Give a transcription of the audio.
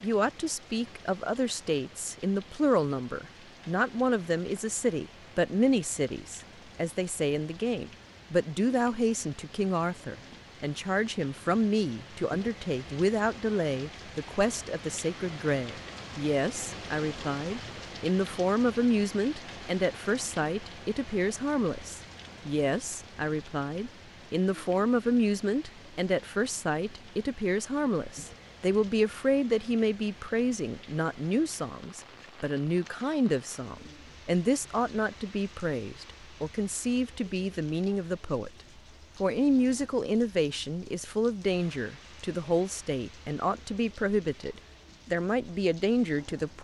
You ought to speak of other states in the plural number. Not one of them is a city, but many cities, as they say in the game. But do thou hasten to King Arthur, and charge him from me to undertake without delay the quest of the Sacred Grail. Yes, I replied, in the form of amusement, and at first sight it appears harmless. Yes, I replied, in the form of amusement, and at first sight it appears harmless. They will be afraid that he may be praising not new songs, but a new kind of song, and this ought not to be praised, or conceived to be the meaning of the poet. For any musical innovation is full of danger to the whole state, and ought to be prohibited. There might be a danger to the